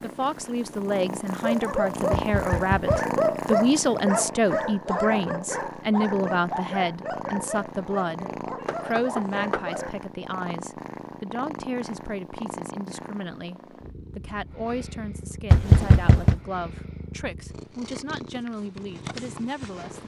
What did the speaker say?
The fox leaves the legs and hinder parts of a hare or rabbit. The weasel and stoat eat the brains, and nibble about the head, and suck the blood. Crows and magpies peck at the eyes. The dog tears his prey to pieces indiscriminately. The cat always turns the skin inside out like a glove. Tricks, which is not generally believed, but is nevertheless the